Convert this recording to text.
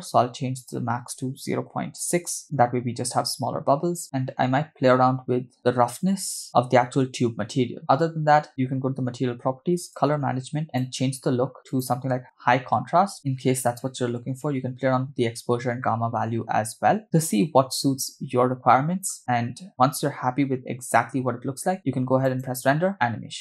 So I'll change the max to 0.6. That way we just have smaller bubbles, and I might play around with the roughness of the actual tube material. Other than that, you can go to the material properties, color management, and change the look to something like high contrast. In case that's what you're looking for, you can play around with the exposure and gamma value as well to see what suits your requirements. And once you're happy with exactly what it looks like, you can go ahead and press render animation.